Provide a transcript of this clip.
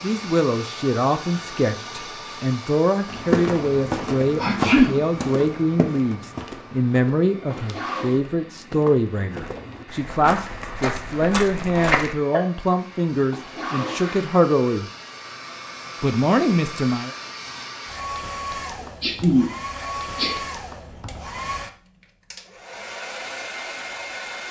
These willows she had often sketched, and Dora carried away a spray of the pale gray-green leaves in memory of her favorite story writer. She clasped the slender hand with her own plump fingers and shook it heartily. "Good morning, Mr. Mouse."